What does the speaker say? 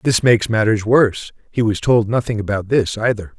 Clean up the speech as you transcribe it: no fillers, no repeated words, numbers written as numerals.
This makes matters worse. He was told nothing about this either.